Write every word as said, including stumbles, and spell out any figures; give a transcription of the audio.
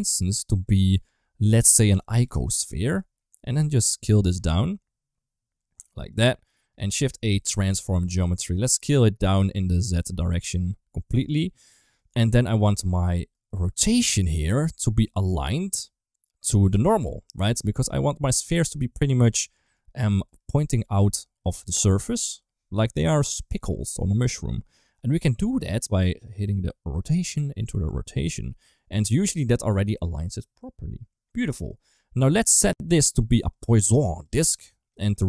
instance to be, let's say, an icosphere, and then just scale this down like that, and shift A, transform geometry. Let's scale it down in the Z direction completely. And then I want my rotation here to be aligned to the normal, right? Because I want my spheres to be pretty much um, pointing out of the surface like they are spickles on a mushroom. And we can do that by hitting the rotation into the rotation. And usually that already aligns it properly. Beautiful. Now let's set this to be a Poisson disk. And the